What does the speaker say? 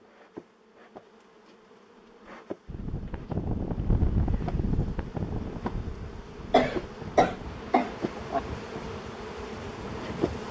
(no speech)